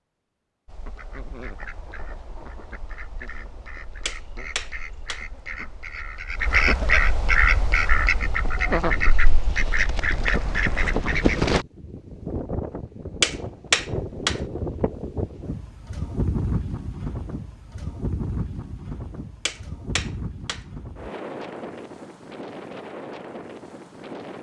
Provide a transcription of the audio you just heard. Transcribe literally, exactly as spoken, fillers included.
(no speech)